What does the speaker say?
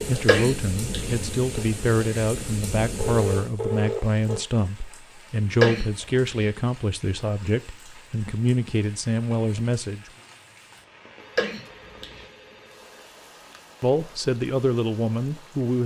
Mr. Wotan had still to be ferreted out from the back parlor of the Magpie and Stump, and Job had scarcely accomplished this object and communicated Sam Weller's message. "Well," said the other little woman, who